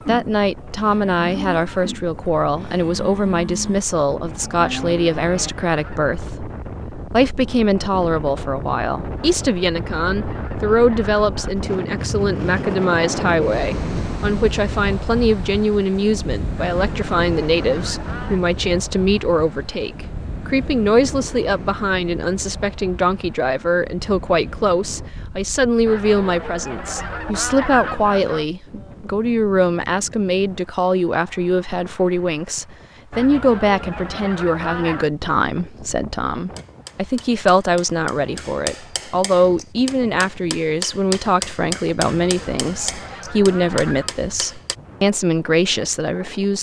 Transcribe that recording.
That night, Tom and I had our first real quarrel, and it was over my dismissal of the Scotch lady of aristocratic birth. Life became intolerable for a while. East of Yennekan, the road develops into an excellent macadamized highway, on which I find plenty of genuine amusement by electrifying the natives, whom I chance to meet or overtake. Creeping noiselessly up behind an unsuspecting donkey driver until quite close, I suddenly reveal my presence. You slip out quietly, go to your room, ask a maid to call you after you have had 40 winks. Then you go back and pretend you are having a good time, said Tom. I think he felt I was not ready for it. Although, even in after years, when we talked frankly about many things, he would never admit this. Handsome and gracious that I refused